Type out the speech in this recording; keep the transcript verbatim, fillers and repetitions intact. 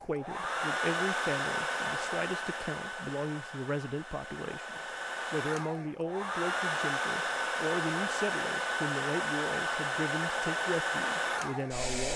equated with every family of the slightest account belonging to the resident population, whether among the old brokered gentry or the new settlers whom the late wars had driven to take refuge within our walls.